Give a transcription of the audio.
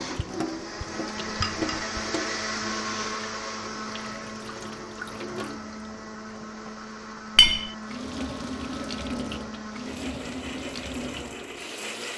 (no speech)